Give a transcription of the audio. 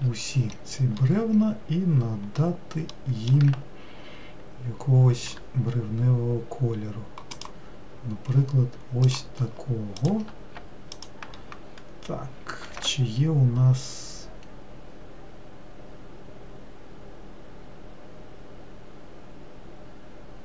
усі ці бревна і надати їм якогось бревневого кольору. Наприклад, ось такого. Так, чи є у нас...